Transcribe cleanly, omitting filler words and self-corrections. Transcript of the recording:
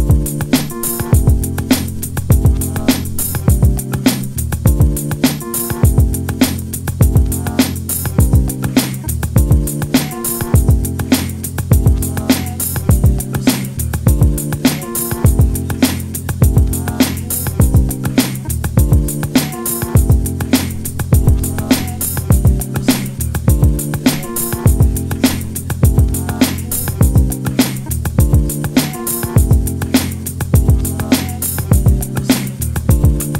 (no speech)